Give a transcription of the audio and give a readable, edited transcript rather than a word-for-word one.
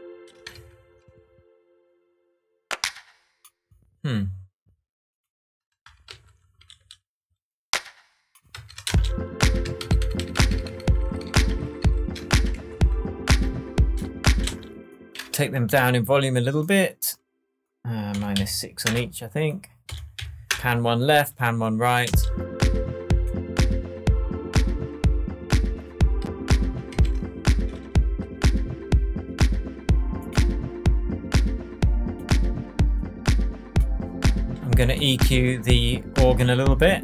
Take them down in volume a little bit. -6 on each, I think. Pan one left, pan one right. I'm going to EQ the organ a little bit.